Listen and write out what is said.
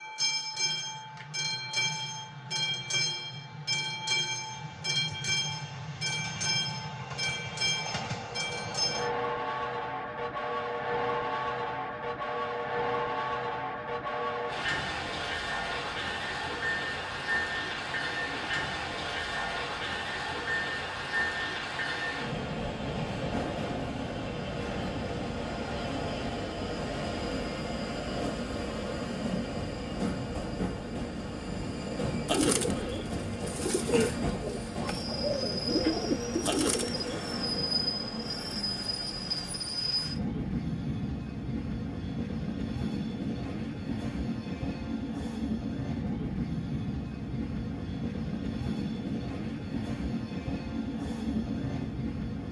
(no speech)